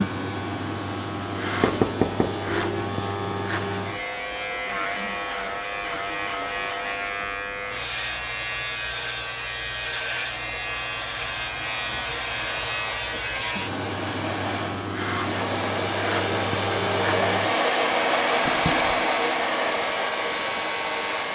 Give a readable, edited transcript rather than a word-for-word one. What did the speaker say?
(no speech)